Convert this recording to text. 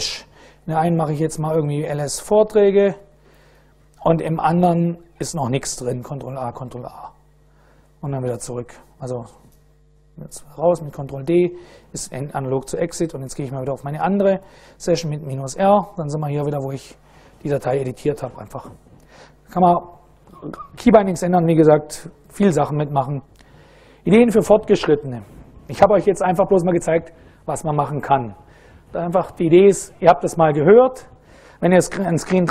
In der einen mache ich jetzt mal irgendwie LS-Vorträge und im anderen ist noch nichts drin. Ctrl-A, Ctrl-A. Und dann wieder zurück. Also jetzt raus mit Ctrl-D, ist analog zu Exit und jetzt gehe ich mal wieder auf meine andere Session mit -R. Dann sind wir hier wieder, wo ich die Datei editiert habe. Einfach. Kann man Keybindings ändern, wie gesagt, viel Sachen mitmachen. Ideen für Fortgeschrittene. Ich habe euch jetzt einfach bloß mal gezeigt, was man machen kann. Einfach die Idee ist, ihr habt das mal gehört. Wenn ihr einen Screen